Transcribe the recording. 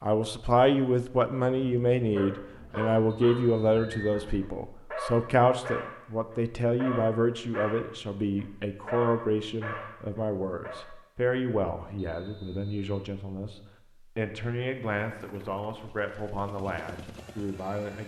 I will supply you with what money you may need, and I will give you a letter to those people, so couched that what they tell you by virtue of it shall be a corroboration of my words. Fare you well, he added with unusual gentleness, and turning a glance that was almost regretful upon the lad, grew violent again.